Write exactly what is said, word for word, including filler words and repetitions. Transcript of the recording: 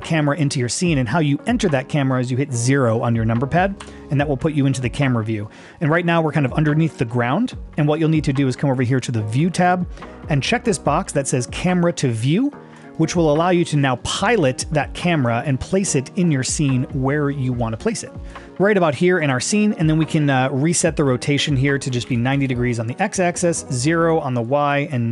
camera into your scene, and how you enter that camera is you hit zero on your number pad, and that will put you into the camera view. And right now we're kind of underneath the ground, and what you'll need to do is come over here to the View tab and check this box that says Camera to View, which will allow you to now pilot that camera and place it in your scene where you want to place it. Right about here in our scene, and then we can uh, reset the rotation here to just be ninety degrees on the X-axis, zero on the Y, and